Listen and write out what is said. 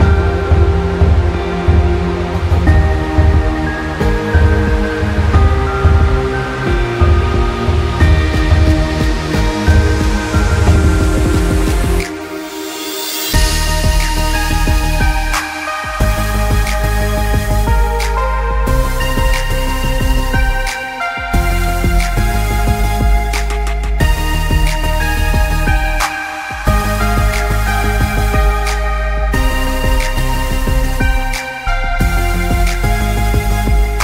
(no speech)